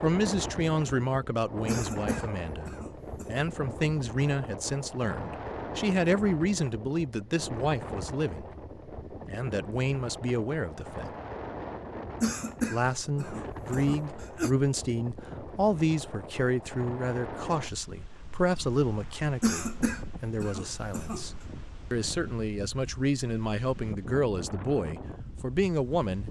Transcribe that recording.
From Mrs. Treon's remark about Wayne's wife Amanda, and from things Rena had since learned, she had every reason to believe that this wife was living, and that Wayne must be aware of the fact. Lassen, Grieg, Rubenstein, all these were carried through rather cautiously, perhaps a little mechanically, and there was a silence. There is certainly as much reason in my helping the girl as the boy, for being a woman